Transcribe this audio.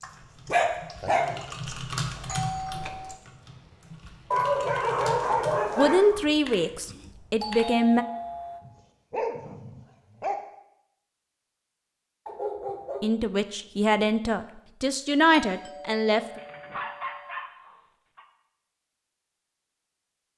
Within 3 weeks, it became into which he had entered, disunited and left